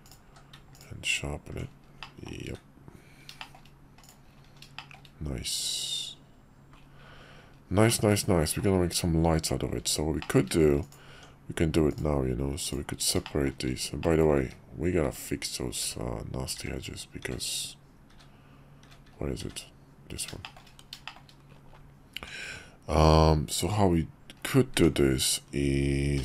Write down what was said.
And sharpen it. Yep. Nice. Nice, nice, nice. We're gonna make some lights out of it. So what we could do, we can do it now, you know, so we could separate these. And by the way, we gotta fix those nasty edges because... What is it? This one. So how we could do this is